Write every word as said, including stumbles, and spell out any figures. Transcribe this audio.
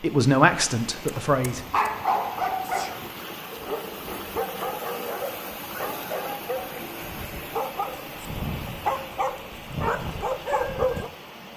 It was no accident that the phrase